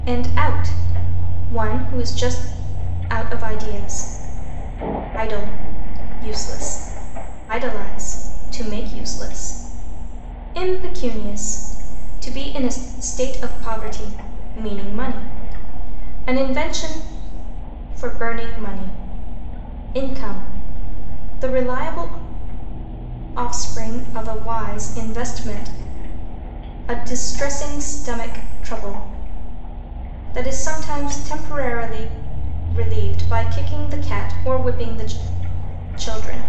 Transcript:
and out, one who is just out of ideas. Idle, useless. Idolize, to make useless. Impecunious, to be in a state of poverty, meaning money. An invention for burning money. Income, the reliable offspring of a wise investment. A distressing stomach trouble that is sometimes temporarily relieved by kicking the cat or whipping the children.